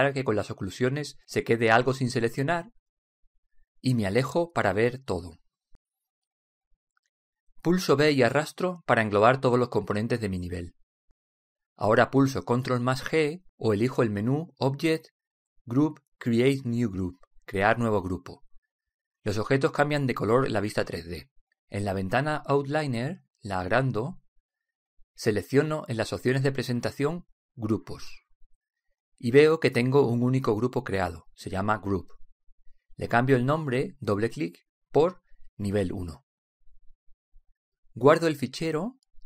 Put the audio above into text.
para que con las oclusiones se quede algo sin seleccionar y me alejo para ver todo. Pulso B y arrastro para englobar todos los componentes de mi nivel. Ahora pulso Ctrl+G o elijo el menú Object, Group, Create New Group, crear nuevo grupo. Los objetos cambian de color en la vista 3D. En la ventana Outliner, la agrando, selecciono en las opciones de presentación Grupos. Y veo que tengo un único grupo creado, se llama Group. Le cambio el nombre, doble clic, por Nivel 1. Guardo el fichero